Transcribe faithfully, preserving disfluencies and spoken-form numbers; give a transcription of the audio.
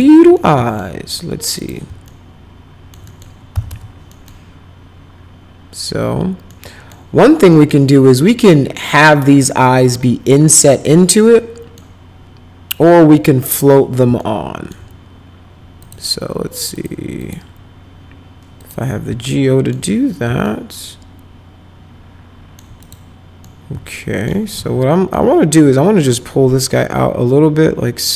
Little eyes. Let's see. So one thing we can do is we can have these eyes be inset into it, or we can float them on. So let's see if I have the geo to do that. Okay, so what I'm, I want to do is I want to just pull this guy out a little bit like